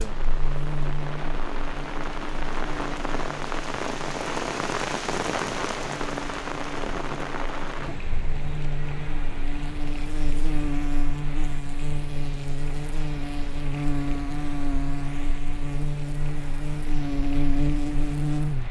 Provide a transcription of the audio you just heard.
(no speech)